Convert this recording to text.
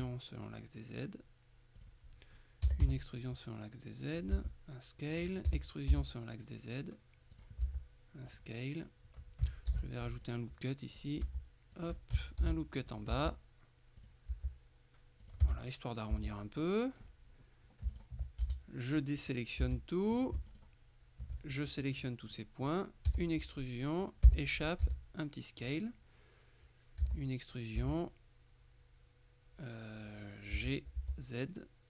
selon l'axe des Z, une extrusion selon l'axe des Z, un scale, extrusion selon l'axe des Z, un scale, je vais rajouter un loop cut ici, hop, un loop cut en bas, voilà, histoire d'arrondir un peu, je désélectionne tout, je sélectionne tous ces points, une extrusion, échappe, un petit scale, une extrusion, GZ,